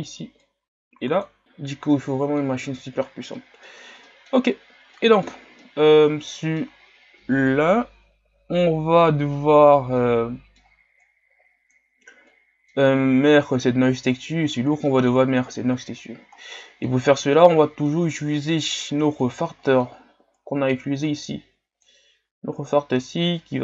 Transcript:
ici et là. Du coup, il faut vraiment une machine super puissante. Ok, et donc, celui-là, on va devoir mettre cette noise texture, c'est lourd qu'on va devoir mettre cette noise texture. Et pour faire cela, on va toujours utiliser notre facteur qu'on a utilisé ici. Notre facteur ici qui va